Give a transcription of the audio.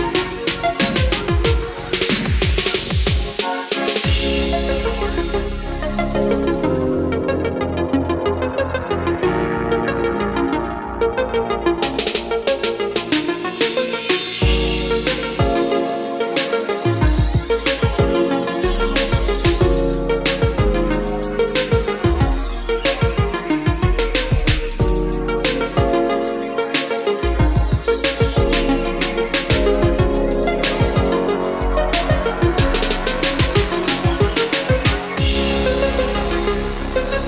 (no speech)